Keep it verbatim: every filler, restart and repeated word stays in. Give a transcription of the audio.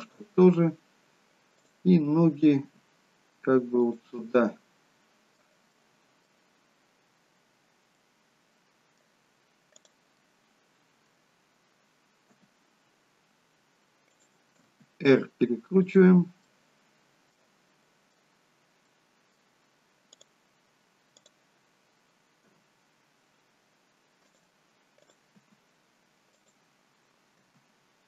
тоже. И ноги как бы вот сюда. R перекручиваем.